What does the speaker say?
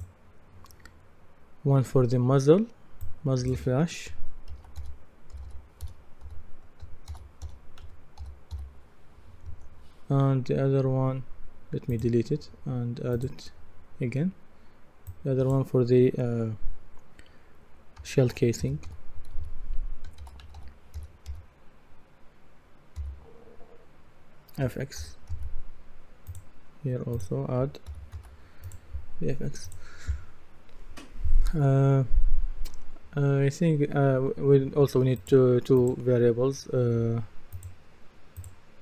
one for the muzzle flash, and the other one, let me delete it and add it again, the other one for the shell casing. FX here also add the FX. I think we also need two variables,